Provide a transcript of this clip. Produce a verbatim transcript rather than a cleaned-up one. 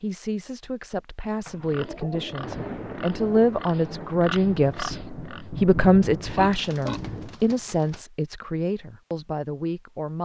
he ceases to accept passively its conditions and to live on its grudging gifts. He becomes its fashioner, in a sense its creator. By the weak or